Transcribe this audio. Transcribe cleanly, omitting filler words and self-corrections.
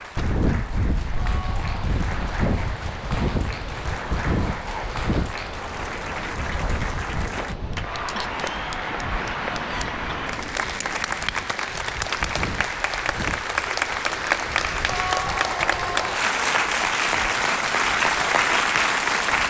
(no speech)